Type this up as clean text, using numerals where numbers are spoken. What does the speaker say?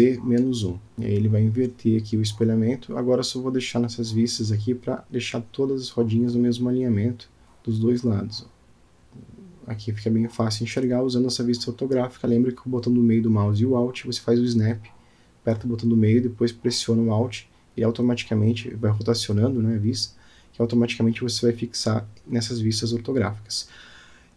menos 1. E aí ele vai inverter aqui o espelhamento. Agora eu só vou deixar nessas vistas aqui para deixar todas as rodinhas no mesmo alinhamento dos dois lados. Aqui fica bem fácil enxergar usando essa vista ortográfica. Lembra que o botão do meio do mouse e o Alt, você faz o Snap, aperta o botão do meio, depois pressiona o Alt e automaticamente vai rotacionando, né, a vista, que automaticamente você vai fixar nessas vistas ortográficas.